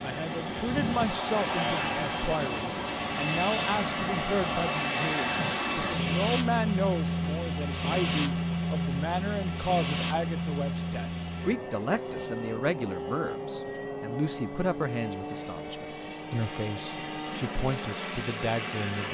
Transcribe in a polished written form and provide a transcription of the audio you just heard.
I had obtruded myself into this inquiry, and now asked to be heard by the hearer, because no man knows more than I do of the manner and cause of Agatha Webb's death. Greek delectus and the irregular verbs. And Lucy put up her hands with astonishment. In her face, she pointed to the dagger in the